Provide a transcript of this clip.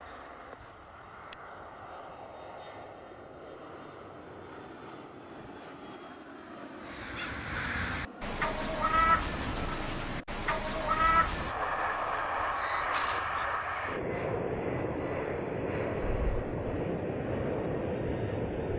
(no speech)